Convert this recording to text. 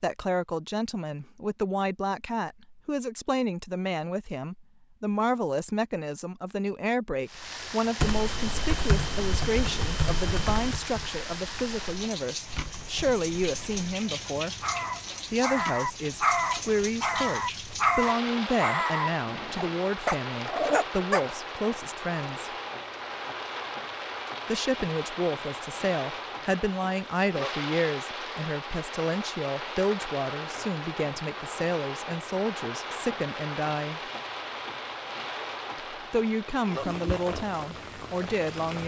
that clerical gentleman with the wide black hat, who is explaining to the man with him the marvellous mechanism of the new air brake, one of the most conspicuous illustrations of the divine structure of the physical universe. Surely you have seen him before. The other house is Squeery's Court, belonging then and now to the Ward family, the Wolf's closest friends. The ship in which Wolf was to sail had been lying idle for years, and her pestilential bilge water soon began to make the sailors and soldiers sicken and die. Though you come from the little town, or did long